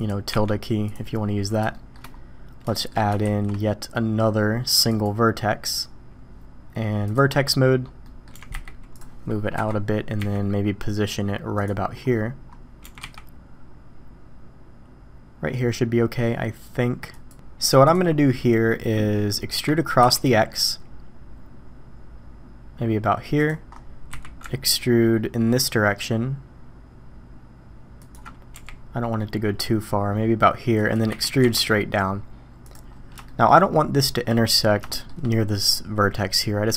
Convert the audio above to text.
tilde key if you want to use that. Let's add in yet another single vertex, and vertex mode, move it out a bit and then maybe position it right about here. Right here should be okay, I think. So what I'm going to do here is extrude across the X, maybe about here, extrude in this direction. I don't want it to go too far, maybe about here, and then extrude straight down. Now I don't want this to intersect near this vertex here, I just